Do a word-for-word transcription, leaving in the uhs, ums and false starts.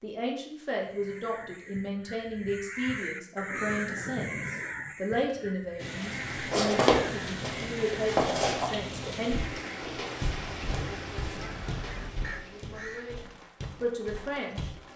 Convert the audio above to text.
The ancient faith was adopted in maintaining the expedience of praying to saints. The late innovations were rejecting the superior patronage of saints to any with moderation. But to the French